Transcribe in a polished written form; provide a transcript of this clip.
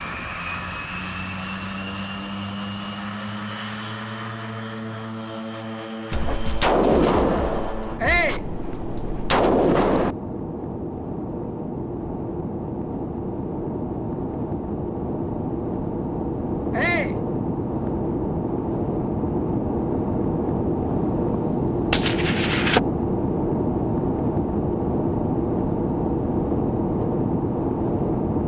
Hey! Hey!